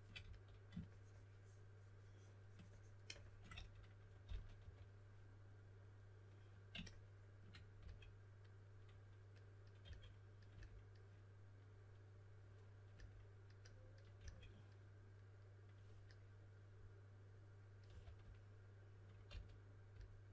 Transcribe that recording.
(no speech)